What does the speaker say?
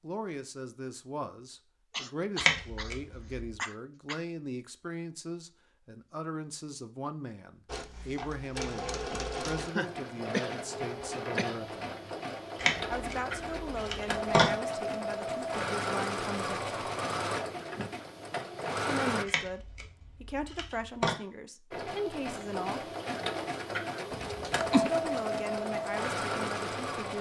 Gloria says this was, the greatest glory of Gettysburg lay in the experiences and utterances of one man, Abraham Lincoln, President of the United States of America. I was about to go below again when my eye was taken by the two figures lying on the deck. The memory is good. He counted afresh on his fingers, 10 cases in all.